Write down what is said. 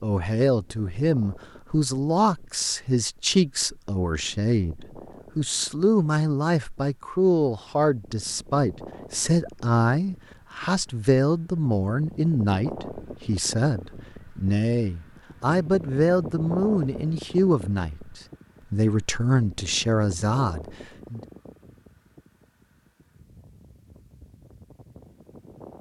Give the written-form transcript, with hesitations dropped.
O hail to him whose locks his cheeks o'ershade, who slew my life by cruel hard despite. Said I, hast veiled the morn in night? He said, Nay, I but veiled the moon in hue of night. They returned to Sherazad.